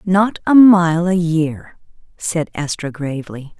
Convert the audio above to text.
"Not a mile a year," said Estra gravely.